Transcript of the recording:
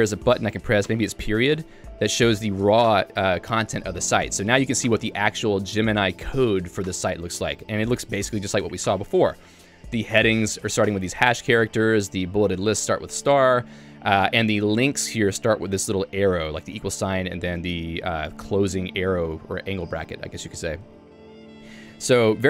there's a button I can press, maybe it's period, that shows the raw content of the site. So now you can see what the actual Gemini code for the site looks like. And it looks basically just like what we saw before. The headings are starting with these hash characters, the bulleted lists start with star, and the links here start with this little arrow, like the equal sign, and then the closing arrow or angle bracket, I guess you could say. So very